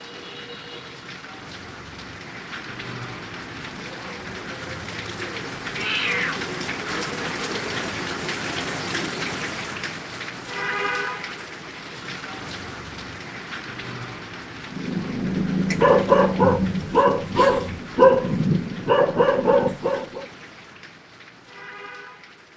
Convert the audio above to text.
(no speech)